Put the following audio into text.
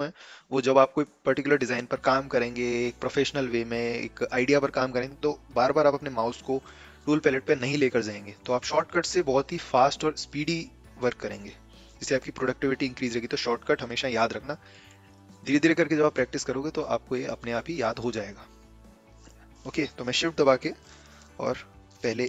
है वो जब आप कोई पर्टिकुलर डिज़ाइन पर काम करेंगे एक प्रोफेशनल वे में, एक आइडिया पर काम करेंगे, तो बार बार आप अपने माउस को टूल पैलेट पे नहीं लेकर जाएंगे, तो आप शॉर्टकट से बहुत ही फास्ट और स्पीडी वर्क करेंगे, जिससे आपकी प्रोडक्टिविटी इंक्रीज रहेगी। तो शॉर्टकट हमेशा याद रखना, धीरे धीरे करके जब आप प्रैक्टिस करोगे तो आपको ये अपने आप ही याद हो जाएगा। ओके, तो मैं शिफ्ट दबा के और पहले